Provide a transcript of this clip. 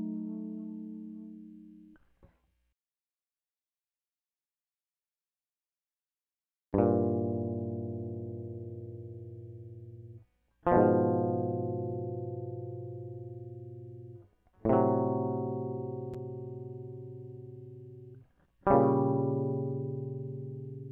(no speech)